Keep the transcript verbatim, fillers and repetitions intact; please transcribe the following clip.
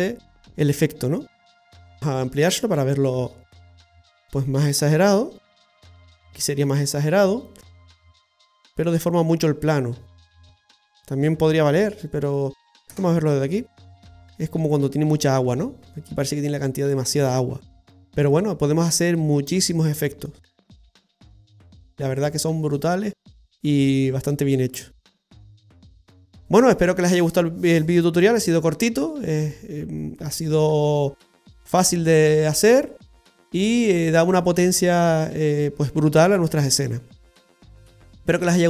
el efecto, ¿no? Vamos a ampliárselo para verlo pues más exagerado. Aquí sería más exagerado, pero deforma mucho el plano. También podría valer, pero vamos a verlo desde aquí. Es como cuando tiene mucha agua, ¿no? Aquí parece que tiene la cantidad de demasiada agua. Pero bueno, podemos hacer muchísimos efectos. La verdad que son brutales y bastante bien hechos. Bueno, espero que les haya gustado el video tutorial. Ha sido cortito, eh, eh, ha sido fácil de hacer y eh, da una potencia eh, pues brutal a nuestras escenas. Espero que les haya